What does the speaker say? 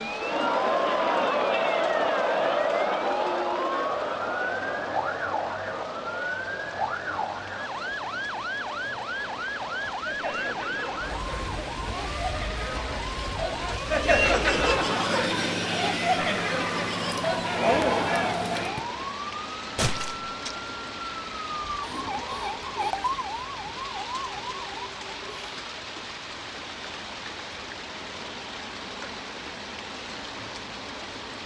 (no speech)